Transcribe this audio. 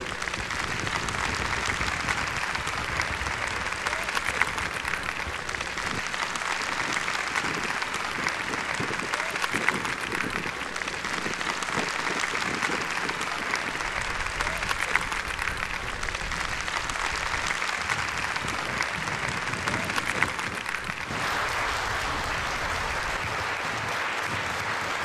(no speech)